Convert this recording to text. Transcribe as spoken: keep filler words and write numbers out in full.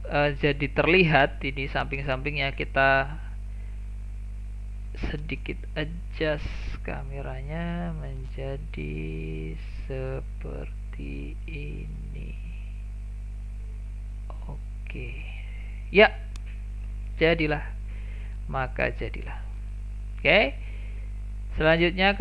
uh, jadi terlihat ini samping-sampingnya. Kita sedikit adjust kameranya menjadi seperti ini. Oke, ya jadilah, maka jadilah. Oke, selanjutnya